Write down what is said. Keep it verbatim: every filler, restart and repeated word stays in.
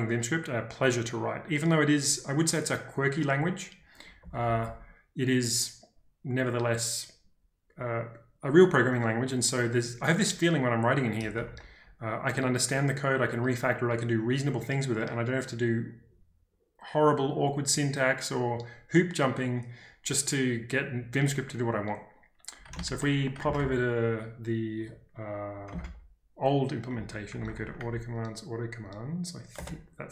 VimScript a pleasure to write. Even though it is, I would say it's a quirky language, uh, it is nevertheless uh, a real programming language. And so there's, I have this feeling when I'm writing in here that uh, I can understand the code, I can refactor it, I can do reasonable things with it, and I don't have to do horrible, awkward syntax or hoop jumping just to get VimScript to do what I want. So if we pop over to the uh, old implementation, we go to auto commands, auto commands, I think that's